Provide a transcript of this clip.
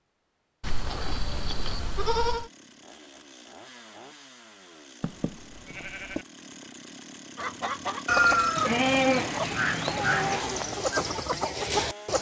(no speech)